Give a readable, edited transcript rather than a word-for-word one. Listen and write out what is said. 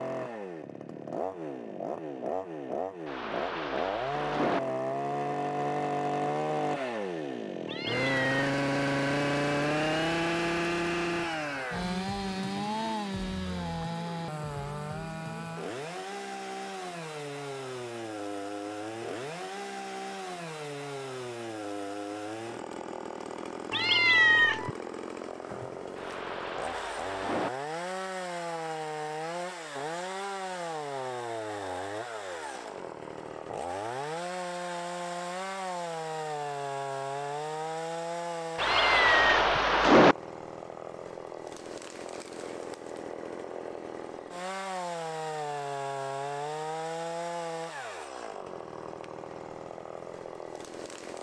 (no speech)